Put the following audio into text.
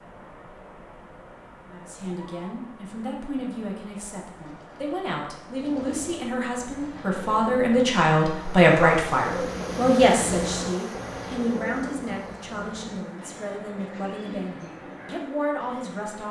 Matt's hand again, and from that point of view I can accept them. They went out, leaving Lucy and her husband, her father, and the child by a bright fire. Well, yes, said she, hanging round his neck with childish annoyance rather than with loving abandonment. He had worn all his rust off